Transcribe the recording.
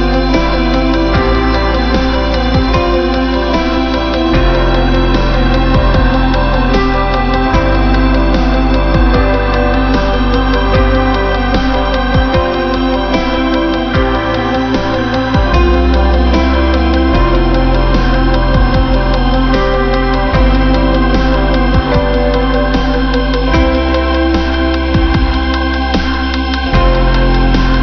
(no speech)